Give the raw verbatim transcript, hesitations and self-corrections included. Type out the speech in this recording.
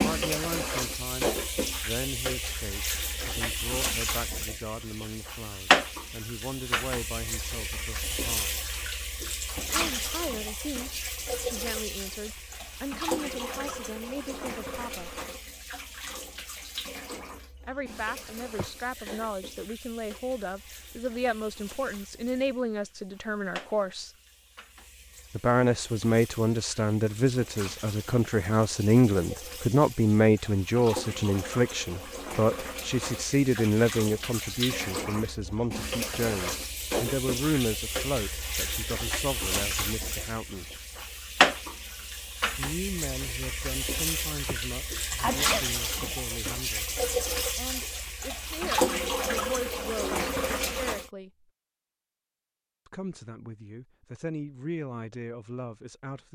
might be alone sometimes. Then he escaped, and brought her back to the garden among the flowers, and he wandered away by himself across the park. I am tired, I think, she gently answered. I'm coming into the house again, maybe think of Papa. Every fact and every scrap of knowledge that we can lay hold of is of the utmost importance in enabling us to determine our course. The Baroness was made to understand that visitors at a country house in England could not be made to endure such an infliction, but she succeeded in levying a contribution from Missus Montacute Jones, and there were rumours afloat that she got a sovereign out of Mister Houghton. New men who have done ten times as much have not been as severely handled. And it's here, her voice rose hysterically. I've come to that with you, that any real idea of love is out of